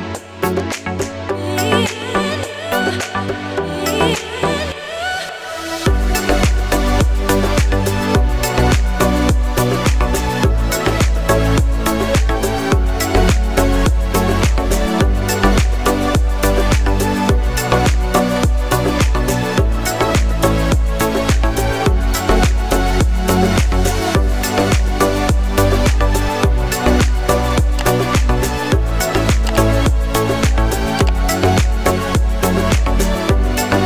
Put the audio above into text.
(no speech)